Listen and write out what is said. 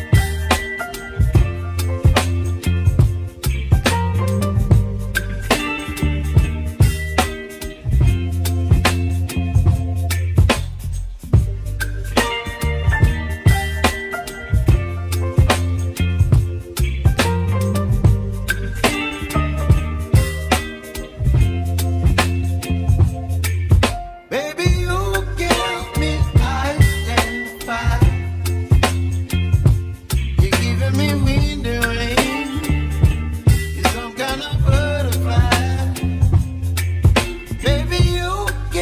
(no speech)